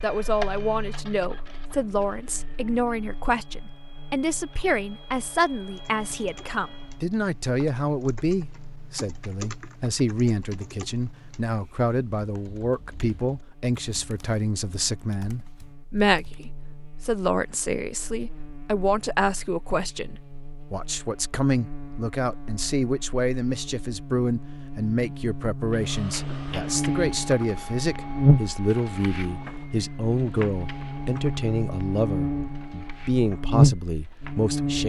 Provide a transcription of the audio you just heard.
That was all I wanted to know, said Lawrence, ignoring her question, and disappearing as suddenly as he had come. Didn't I tell you how it would be? Said Billy, as he re-entered the kitchen, now crowded by the work people, anxious for tidings of the sick man. Maggie, said Lawrence seriously, I want to ask you a question. Watch what's coming. Look out and see which way the mischief is brewing, and make your preparations. That's the great study of physic. His little Vivi, his own girl, entertaining a lover, being possibly most